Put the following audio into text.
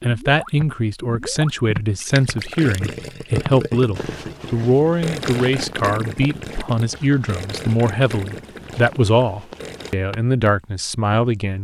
and if that increased or accentuated his sense of hearing, it helped little. The roaring of the race car beat upon his eardrums the more heavily. That was all. Dale, in the darkness, smiled again,